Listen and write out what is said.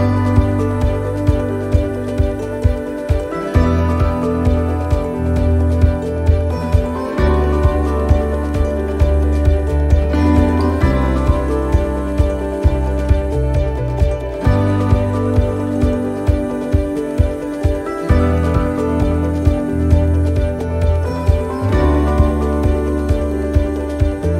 (no speech)